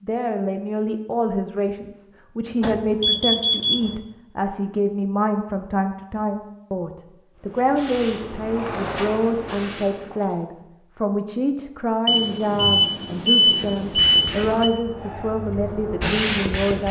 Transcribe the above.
There lay nearly all his rations, which he had made pretence to eat, as he gave me mine from time to time. The ground there is paved with broad unshaped flags, from which each cry and jar and hoof stamp arises to swell the medley that moves and roars